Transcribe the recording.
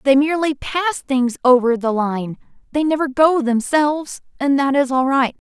They merely pass things over the line. They never go themselves, and that is all right.